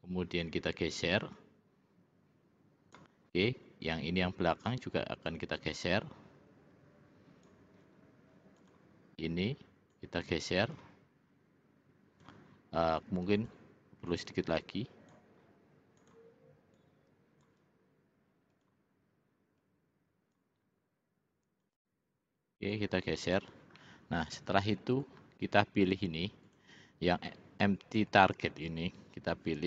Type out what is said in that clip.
Kemudian kita geser. Oke, yang ini yang belakang juga akan kita geser. Ini kita geser. Mungkin perlu sedikit lagi. Oke, kita geser. Nah, setelah itu kita pilih ini yang empty target ini, kita pilih.